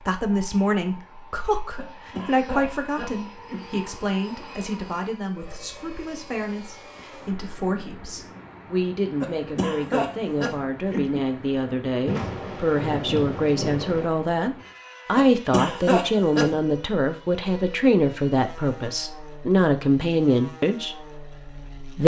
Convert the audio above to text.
"Got them this morning. Cook! And I'd quite forgotten," he explained as he divided them with scrupulous fairness into 4 heaps. "We didn't make a very good thing of our Derby nag the other day. Perhaps your Grace has heard all that? I thought that a gentleman on the turf would have a trainer for that purpose, not a companion."